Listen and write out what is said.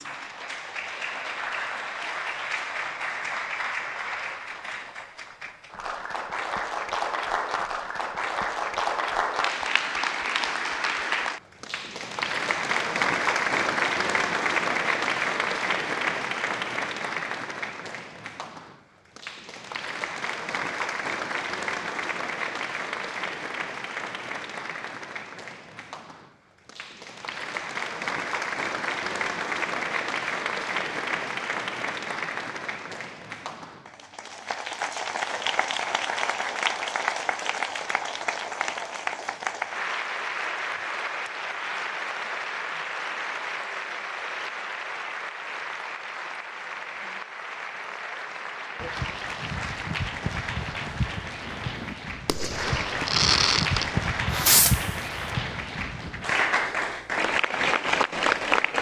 (no speech)